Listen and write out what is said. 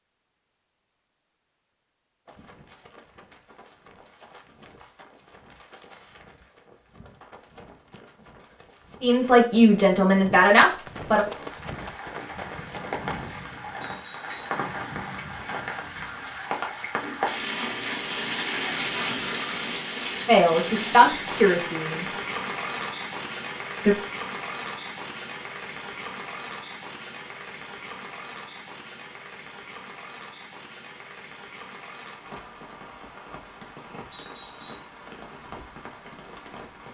Seems like you gentlemen is bad enough, but... fails to stop kerosene.